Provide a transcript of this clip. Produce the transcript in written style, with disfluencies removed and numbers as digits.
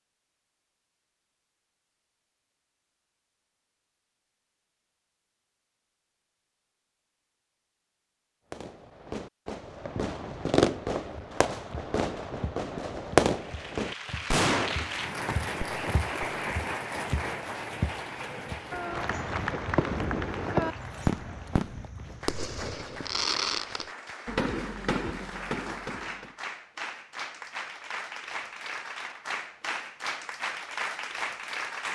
(no speech)